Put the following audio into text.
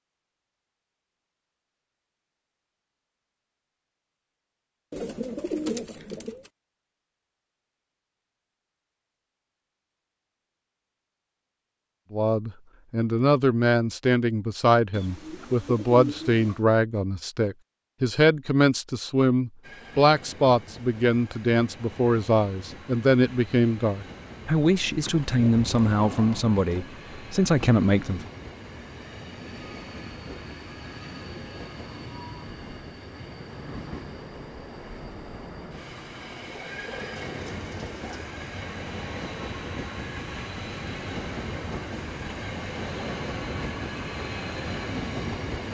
blood, and another man standing beside him with a blood-stained rag on a stick. His head commenced to swim, black spots began to dance before his eyes, and then it became dark. My wish is to obtain them somehow from somebody, since I cannot make them.